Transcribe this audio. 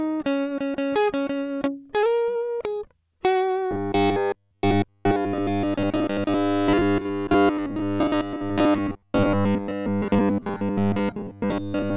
(no speech)